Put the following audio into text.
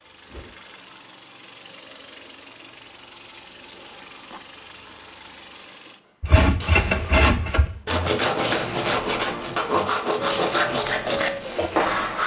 (no speech)